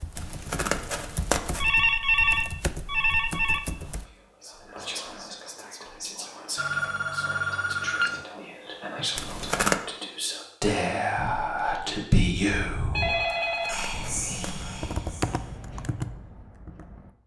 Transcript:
Dare to be you.